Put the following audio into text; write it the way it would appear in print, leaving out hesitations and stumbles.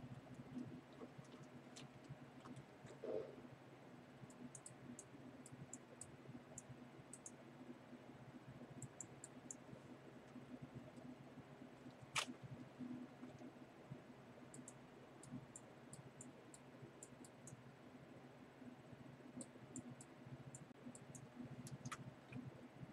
(no speech)